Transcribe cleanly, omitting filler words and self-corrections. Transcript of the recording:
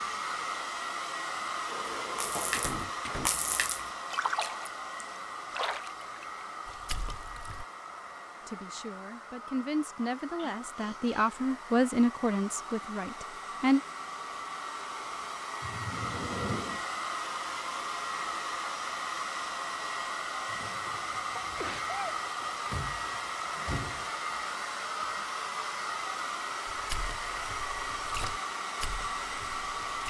To be sure, but convinced nevertheless that the offer was in accordance with right, and